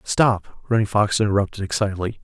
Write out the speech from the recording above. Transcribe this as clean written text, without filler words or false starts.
Stop, Running Fox interrupted excitedly.